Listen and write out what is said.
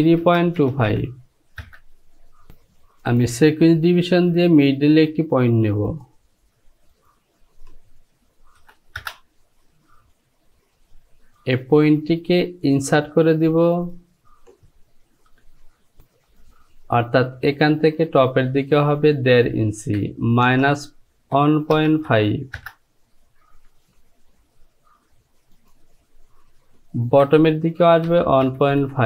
3.25 আমি sequence division দিয়ে মিডলে একটি পয়েন্ট নেব এই পয়েন্টটিকে ইনসার্ট করে দিব অর্থাৎ এখান থেকে টপের দিকে হবে 1.5 ইঞ্চি -1.5 বটমের দিকে আসবে 1.5